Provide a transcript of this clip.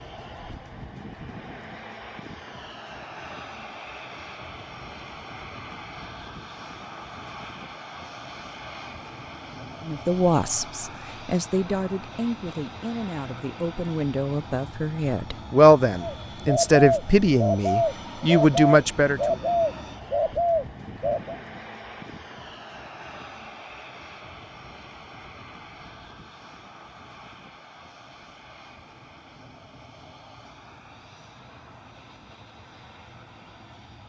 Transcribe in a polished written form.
One of the wasps as they darted angrily in and out of the open window above her head. Well then, instead of pitying me, you would do much better to...